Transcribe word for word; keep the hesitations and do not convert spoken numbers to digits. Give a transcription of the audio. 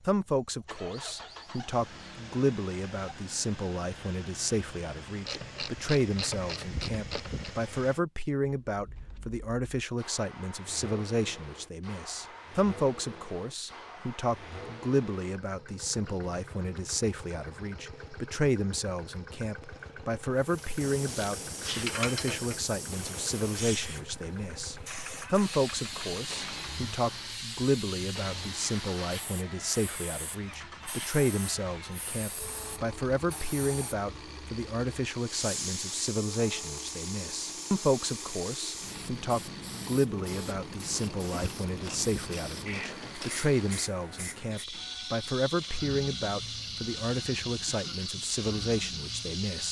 Some folks, of course, who talk glibly about the simple life when it is safely out of reach, betray themselves in camp by forever peering about for the artificial excitements of civilization which they miss. Some folks, of course, who talk glibly about the simple life when it is safely out of reach, betray themselves in camp by forever peering about for the artificial excitements of civilization which they miss. Some folks, of course, who talk glibly about the simple life when it is safely out of reach, betray themselves in camp by forever peering about for the artificial excitements of civilization which they miss. Some folks, of course, who talk glibly about the simple life when it is safely out of reach, betray themselves in camp by forever peering about for the artificial excitements of civilization which they miss.